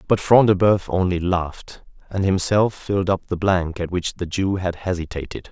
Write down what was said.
But Front de Bœuf only laughed, and himself filled up the blank at which the Jew had hesitated.